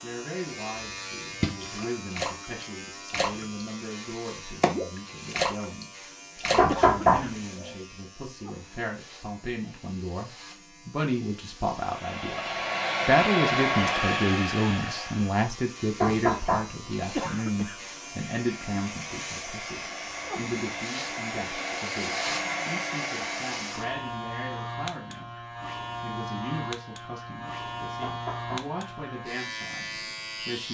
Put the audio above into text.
They're very wise to use wisdom, especially avoiding the number of dwarves who can weaken the dome. Randomly in the shape of a pussy or ferret pump in at one door, Bunny would just pop out ideally. Battle was witnessed by Grady's loneliness and lasted the greater part of the afternoon and ended triumphantly by Pussy in the defeat and death of Brady. Instead of having bread and Mary were flowered now. It was a universal custom of Pussy, or watched by the dance side, where she